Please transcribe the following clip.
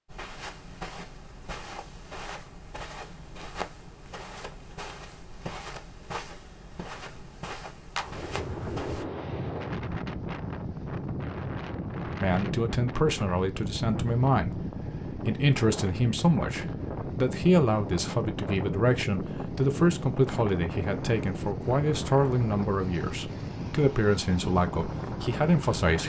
Man to attend personally to the San Tome mine. It interested him so much that he allowed this hobby to give a direction to the first complete holiday he had taken for quite a startling number of years. To the appearance in Sulaco, he had emphasized